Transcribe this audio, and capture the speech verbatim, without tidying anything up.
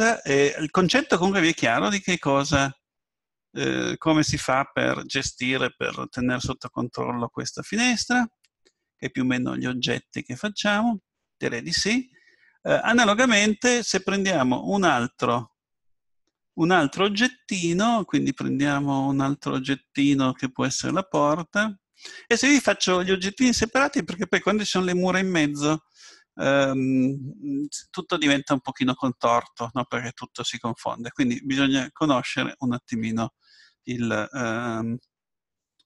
eh, il concetto comunque vi è chiaro di che cosa, eh, come si fa per gestire, per tenere sotto controllo questa finestra, che è più o meno gli oggetti che facciamo? Direi di sì. Eh, analogamente, se prendiamo un altro, un altro oggettino, quindi prendiamo un altro oggettino che può essere la porta, e se vi faccio gli oggettini separati, perché poi quando ci sono le mura in mezzo, ehm, tutto diventa un pochino contorto, no? Perché tutto si confonde, quindi bisogna conoscere un attimino il, ehm,